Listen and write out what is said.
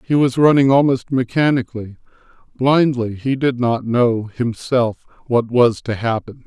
He was running almost mechanically. Blindly, he did not know himself what was to happen.